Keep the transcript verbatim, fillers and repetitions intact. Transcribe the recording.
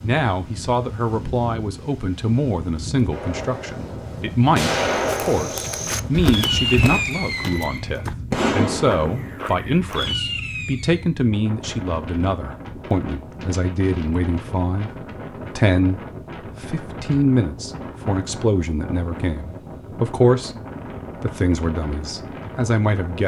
Now he saw that her reply was open to more than a single construction. It might, of course, mean that she did not love Kulan Tith, and so, by inference, be taken to mean that she loved another. Appointment, as I did in waiting five, ten, fifteen minutes for an explosion that never came. Of course, the things were dummies, as I might have guessed.